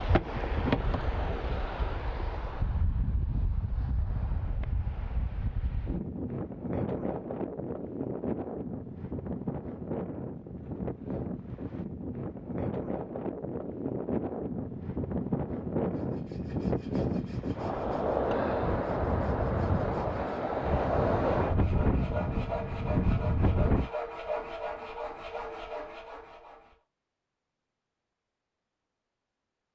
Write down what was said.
(no speech)